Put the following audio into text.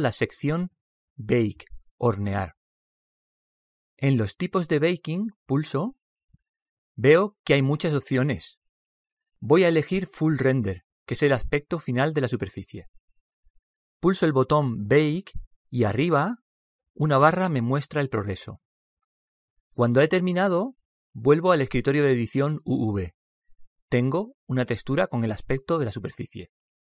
la sección Bake, hornear. En los tipos de baking pulso. Veo que hay muchas opciones. Voy a elegir Full Render, que es el aspecto final de la superficie. Pulso el botón Bake y arriba una barra me muestra el progreso. Cuando he terminado, vuelvo al escritorio de edición UV. Tengo una textura con el aspecto de la superficie.